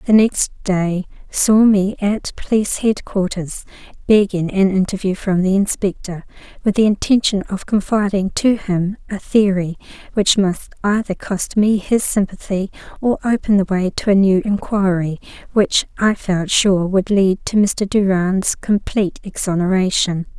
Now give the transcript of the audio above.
the next day saw me at police headquarters begging an interview from the inspector, with the intention of confiding to him a theory which must either cost me his sympathy or open the way to a new inquiry, which I felt sure would lead to Mr. Durand's complete exoneration.